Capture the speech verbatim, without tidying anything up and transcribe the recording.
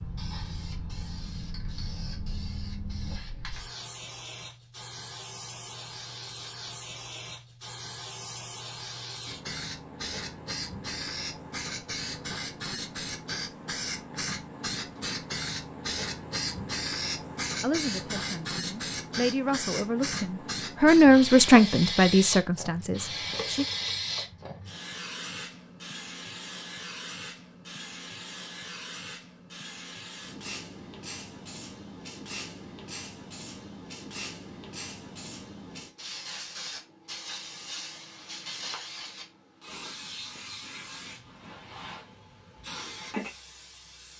Elizabeth had come to him. Lady Russell overlooked him. Her nerves were strengthened by these circumstances. She